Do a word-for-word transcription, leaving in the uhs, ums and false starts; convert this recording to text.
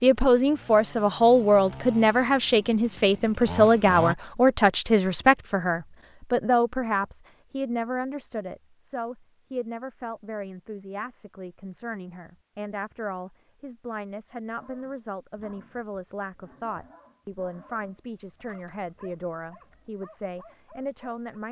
The opposing force of a whole world could never have shaken his faith in Priscilla Gower or touched his respect for her. But though, perhaps, he had never understood it, so he had never felt very enthusiastically concerning her. And after all, his blindness had not been the result of any frivolous lack of thought. "People in fine speeches turn your head, Theodora," he would say, in a tone that might